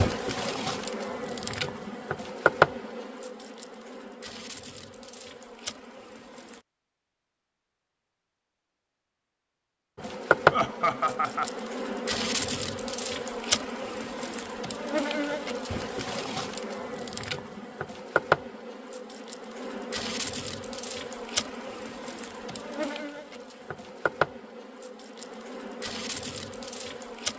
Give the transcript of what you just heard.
(no speech)